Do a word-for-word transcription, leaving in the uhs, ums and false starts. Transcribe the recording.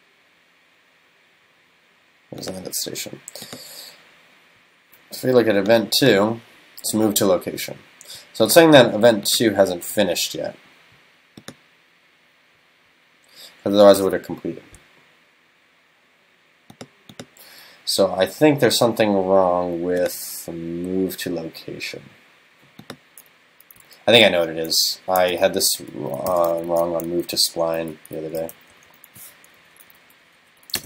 There's an event station. If we look at event two, it's move to location. So it's saying that event two hasn't finished yet. Otherwise it would have completed. So I think there's something wrong with move to location. I think I know what it is. I had this uh, wrong on move to spline the other day.